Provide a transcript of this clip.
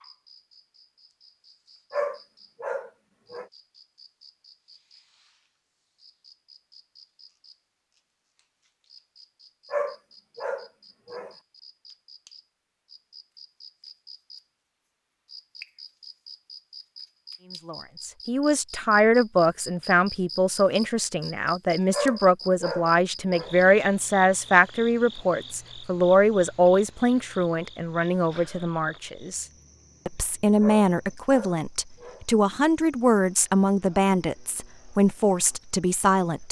James Lawrence. He was tired of books and found people so interesting now that Mr. Brooke was obliged to make very unsatisfactory reports, for Laurie was always playing truant and running over to the marches. In a manner equivalent to 100 words among the bandits when forced to be silent.